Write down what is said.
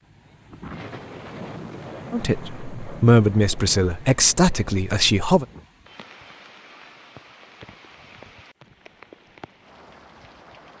"It," murmured Miss Priscilla ecstatically as she hovered.